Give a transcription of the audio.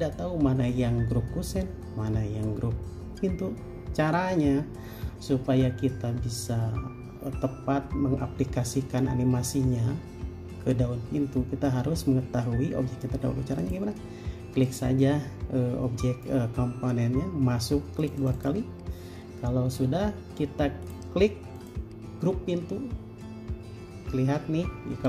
Tidak tahu mana yang grup kusen, mana yang grup pintu. Caranya supaya kita bisa tepat mengaplikasikan animasinya ke daun pintu, kita harus mengetahui objek kita dahulu. Caranya gimana? Klik saja objek komponennya, masuk, klik 2 kali. Kalau sudah, kita klik grup pintu. Lihat nih,